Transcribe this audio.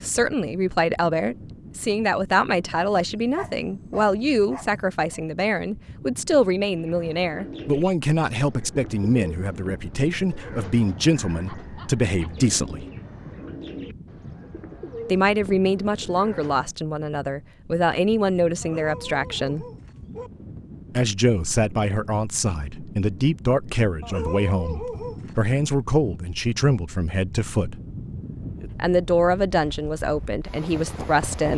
"Certainly," replied Albert, "seeing that without my title I should be nothing, while you, sacrificing the Baron, would still remain the millionaire." "But one cannot help expecting men who have the reputation of being gentlemen to behave decently." They might have remained much longer lost in one another, without anyone noticing their abstraction. As Jo sat by her aunt's side in the deep dark carriage on the way home, her hands were cold and she trembled from head to foot. And the door of a dungeon was opened, and he was thrust in.